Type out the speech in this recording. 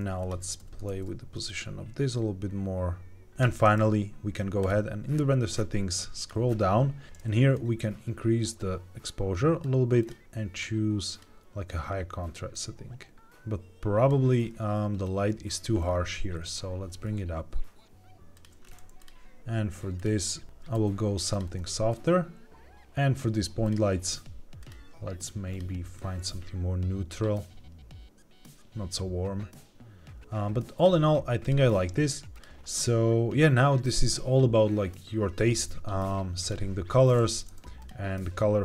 Now let's play with the position of this a little bit more. And finally, we can go ahead and in the render settings, scroll down, and here we can increase the exposure a little bit and choose like a high contrast setting. But probably the light is too harsh here, so let's bring it up. And for this, I will go something softer. And for these point lights, let's maybe find something more neutral, not so warm. But all in all, I think I like this. So yeah, now this is all about like your taste, setting the colors and the color